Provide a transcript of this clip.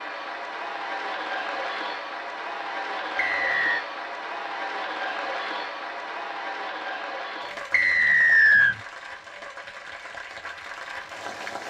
(no speech)